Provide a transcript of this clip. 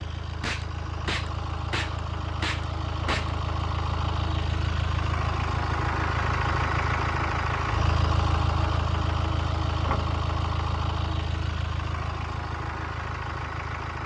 (no speech)